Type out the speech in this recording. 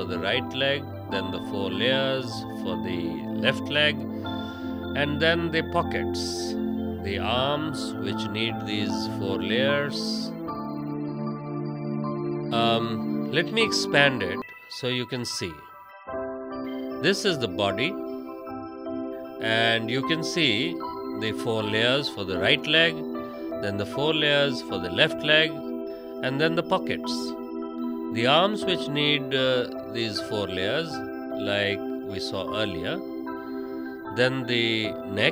for the right leg, then the 4 layers for the left leg, and then the pockets, the arms which need these 4 layers. Let me expand it so you can see. This is the body, and you can see the 4 layers for the right leg, then the 4 layers for the left leg, and then the pockets. The arms which need these 4 layers, like we saw earlier, then the neck,